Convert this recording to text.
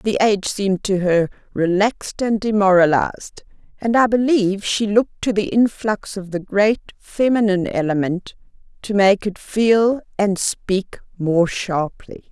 The age seemed to her relaxed and demoralized, and I believe she looked to the influx of the great feminine element to make it feel and speak more sharply.